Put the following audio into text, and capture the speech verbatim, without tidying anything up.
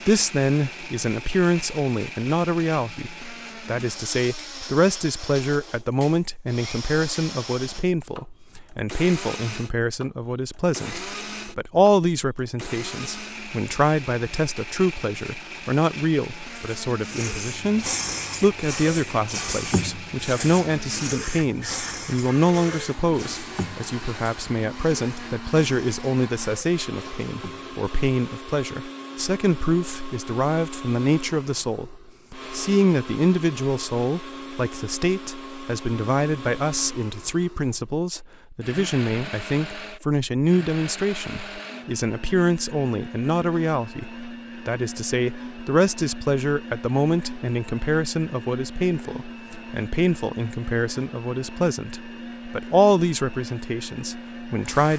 This, then, is an appearance only, and not a reality; that is to say, the rest is pleasure at the moment and in comparison of what is painful, and painful in comparison of what is pleasant. But all these representations, when tried by the test of true pleasure, are not real, but a sort of imposition. Look at the other class of pleasures, which have no antecedent pains, and you will no longer suppose, as you perhaps may at present, that pleasure is only the cessation of pain, or pain of pleasure. Second proof is derived from the nature of the soul. Seeing that the individual soul, like the state, has been divided by us into three principles, the division may, I think, furnish a new demonstration, is an appearance only, and not a reality; that is to say, the rest is pleasure at the moment and in comparison of what is painful, and painful in comparison of what is pleasant. But all these representations, when tried